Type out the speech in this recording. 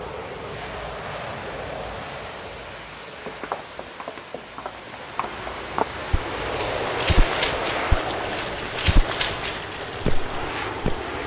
(no speech)